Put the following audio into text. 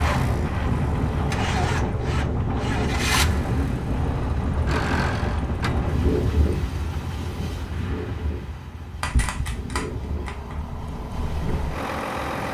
(no speech)